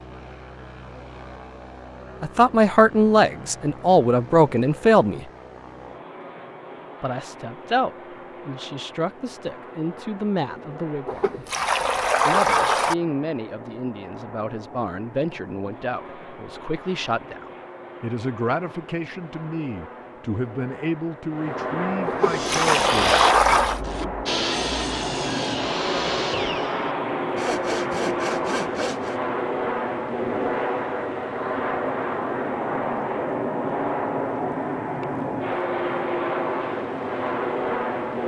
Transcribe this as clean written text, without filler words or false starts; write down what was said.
I thought my heart and legs and all would have broken and failed me. But I stepped out, and she struck the stick into the mat of the wigwam. Another, seeing many of the Indians about his barn, ventured and went out, and was quickly shot down. It is a gratification to me to have been able to retrieve my character.